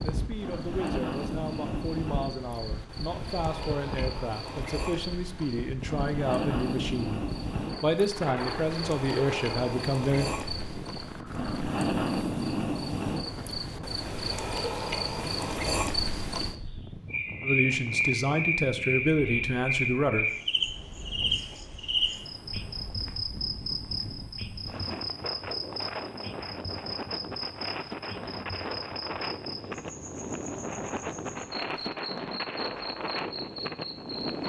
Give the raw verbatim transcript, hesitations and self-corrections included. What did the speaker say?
The speed of the Wizard was now about forty miles an hour, not fast for an aircraft, but sufficiently speedy in trying out the new machine. By this time, the presence of the airship had become very... Evolutions designed to test her ability to answer the rudder.